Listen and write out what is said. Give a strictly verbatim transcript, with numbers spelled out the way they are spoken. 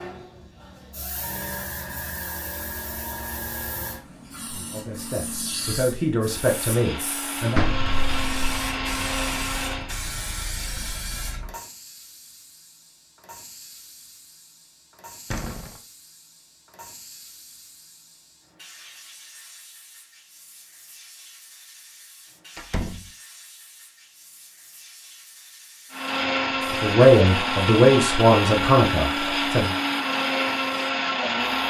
Of their steps, without heed or respect to me. And I the weighing of the wave swans at Hanukkah.